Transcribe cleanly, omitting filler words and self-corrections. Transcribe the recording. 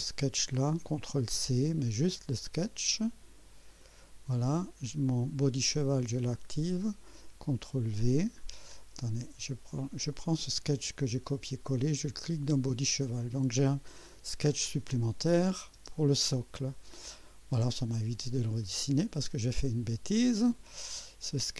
sketch là, CTRL-C, mais juste le sketch. Voilà, mon body cheval, je l'active, CTRL-V. Attendez, je prends ce sketch que j'ai copié-collé, je clique dans body cheval. Donc j'ai un sketch supplémentaire pour le socle. Voilà, ça m'a évité de le redessiner parce que j'ai fait une bêtise. Ce sketch